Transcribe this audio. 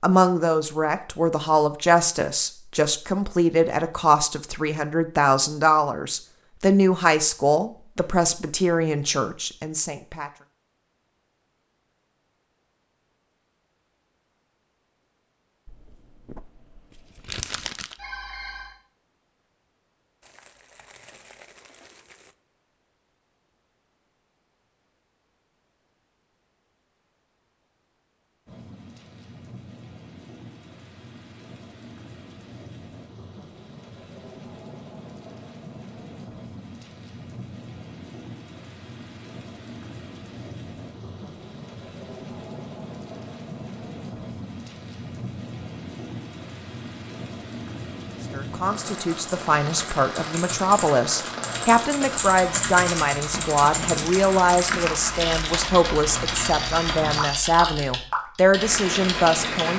Among those wrecked were the Hall of Justice, just completed at a cost of $300,000, the new high school, the Presbyterian Church, and St. Patrick's. Constitutes the finest part of the metropolis. Captain McBride's dynamiting squad had realized that a stand was hopeless except on Van Ness Avenue. Their decision thus coincided